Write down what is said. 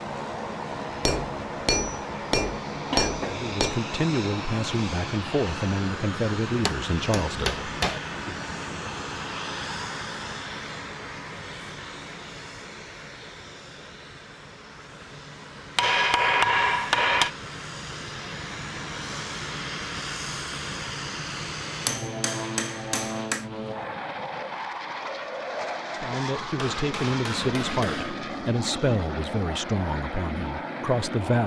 He was continually passing back and forth among the Confederate leaders in Charleston. He was taken into the city's heart, and a spell was very strong upon him. Across the valley